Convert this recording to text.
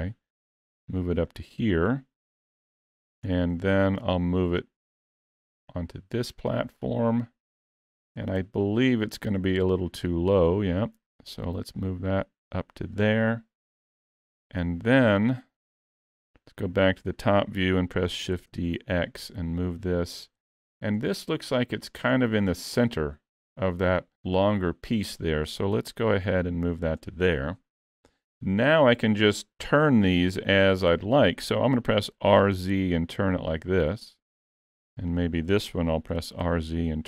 Okay. Move it up to here. And then I'll move it onto this platform. And I believe it's going to be a little too low. Yeah. So let's move that up to there. And then let's go back to the top view and press Shift-D-X and move this. And this looks like it's kind of in the center of that longer piece there. So let's go ahead and move that to there. Now I can just turn these as I'd like. So I'm going to press RZ and turn it like this. And maybe this one I'll press RZ and